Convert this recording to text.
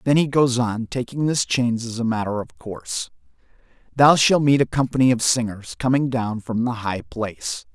Then he goes on, taking his chains as a matter of course. Thou shalt meet a company of singers coming down from the high place.